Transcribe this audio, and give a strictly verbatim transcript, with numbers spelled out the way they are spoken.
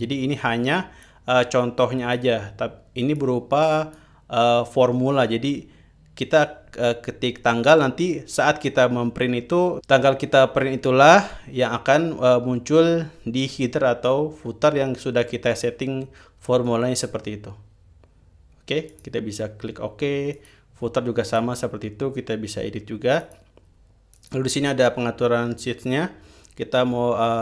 Jadi ini hanya uh, contohnya aja. Ini berupa uh, formula. Jadi kita uh, ketik tanggal, nanti saat kita memprint itu, tanggal kita print itulah yang akan uh, muncul di header atau footer yang sudah kita setting formulanya seperti itu. Oke, kita bisa klik OK. Footer juga sama seperti itu, kita bisa edit juga. Lalu di sini ada pengaturan sheets-nya. Kita mau uh,